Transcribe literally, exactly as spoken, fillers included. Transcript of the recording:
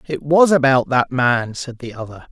"It was about that man," said the other.